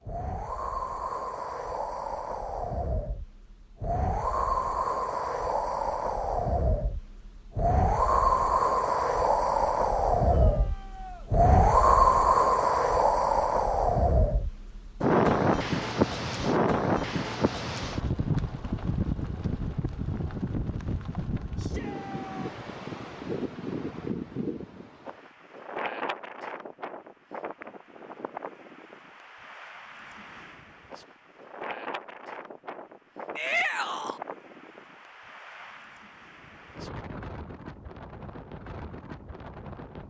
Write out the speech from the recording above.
(no speech)